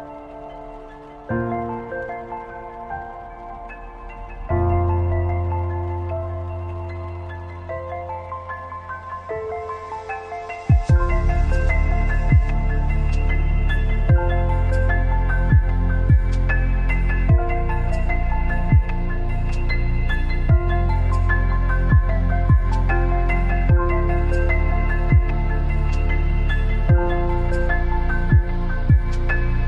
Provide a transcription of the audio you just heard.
(no speech)